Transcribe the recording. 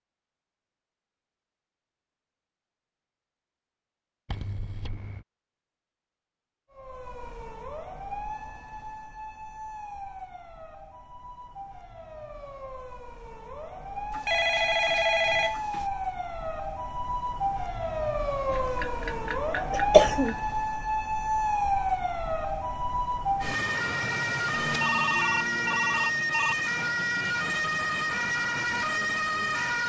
(no speech)